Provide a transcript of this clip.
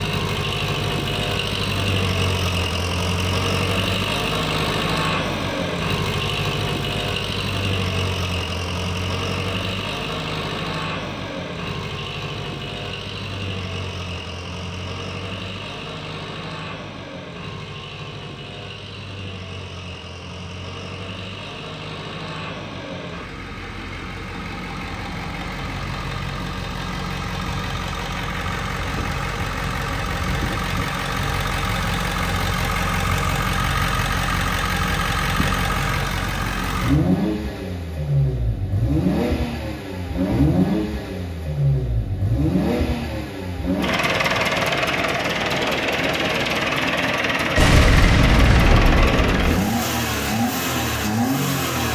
(no speech)